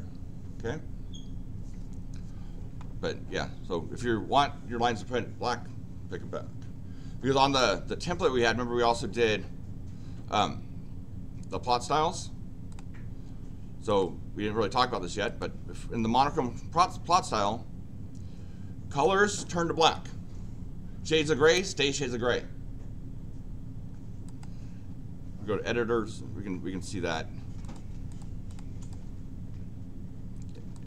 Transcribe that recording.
Okay? But yeah, so if you want your lines to print black, pick a back. Because on the template we had, remember we also did the plot styles. So we didn't really talk about this yet, but in the monochrome plot style, colors turn to black. Shades of gray, stay shades of gray. We go to editors, we can see that.